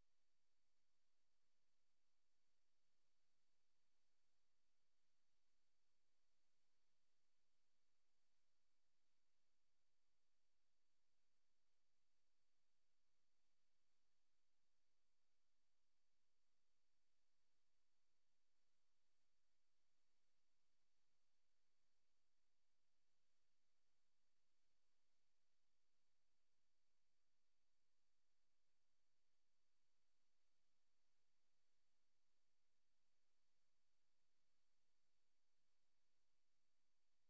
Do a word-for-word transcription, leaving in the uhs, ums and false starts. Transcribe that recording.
(no speech)